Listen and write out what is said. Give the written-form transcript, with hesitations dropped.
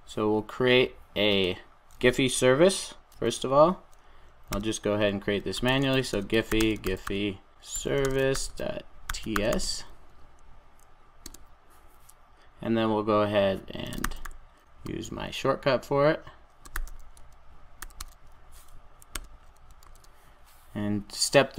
So we'll create a Giphy service first of all. I'll just go ahead and create this manually. So Giphy service.ts, and then we'll go ahead and use my shortcut for it. And step